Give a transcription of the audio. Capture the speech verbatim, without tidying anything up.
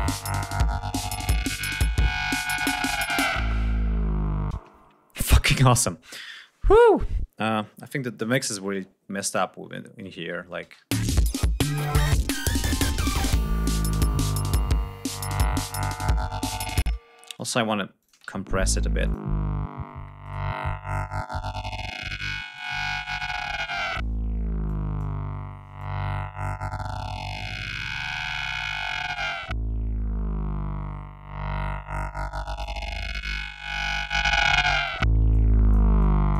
Fucking awesome. Whew. Uh, I think that the mix is really messed up in here. Like, also I want to compress it a bit.